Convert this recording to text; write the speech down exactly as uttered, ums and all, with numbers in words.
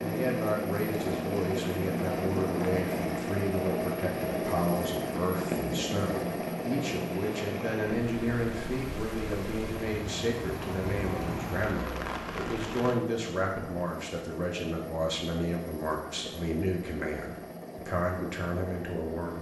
He had not raised his voice when he had not ordered away from three more protective piles of earth and stone, each of which had been an engineering feat worthy of being made sacred to the name of his grandmother. It was during this rapid march that the regiment lost many of the marks of a new command. The kind would turn him into a worm.